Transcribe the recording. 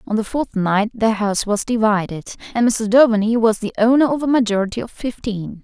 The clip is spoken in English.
On the fourth night, the house was divided, and Mr. Daubeny was the owner of a majority of 15.